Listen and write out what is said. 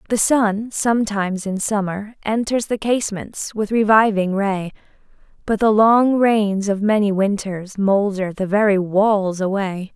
The sun, sometimes in summer, enters the casements with reviving ray, but the long rains of many winters moulder the very walls away.